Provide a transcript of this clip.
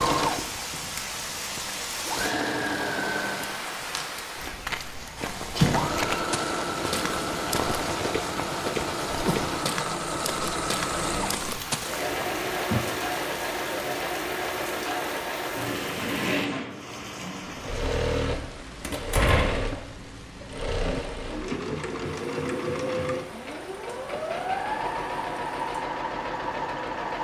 (no speech)